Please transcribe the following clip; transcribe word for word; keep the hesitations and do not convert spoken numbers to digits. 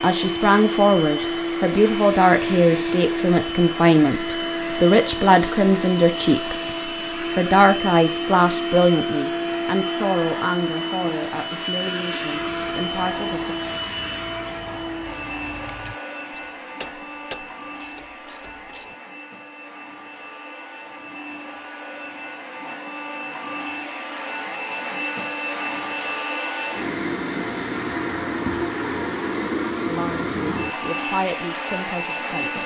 As she sprang forward, her beautiful dark hair escaped from its confinement. The rich blood crimsoned her cheeks. Her dark eyes flashed brilliantly, and sorrow, anger, horror at the humiliation imparted a would quietly sink out of sight.